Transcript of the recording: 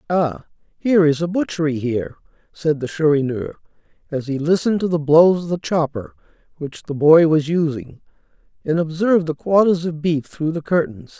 "Ah, here is a butchery here," said the Chourineur, as he listened to the blows of the chopper which the boy was using, and observed the quarters of beef through the curtains.